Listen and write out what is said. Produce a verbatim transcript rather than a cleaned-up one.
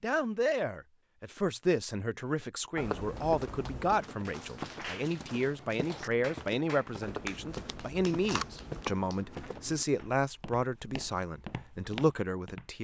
Down there!" At first this and her terrific screams were all that could be got from Rachel, by any tears, by any prayers, by any representations, by any means. After a moment Sissy at last brought her to be silent, and to look at her with a tear